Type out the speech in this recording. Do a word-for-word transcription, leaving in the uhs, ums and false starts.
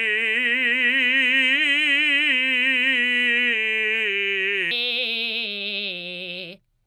(no speech)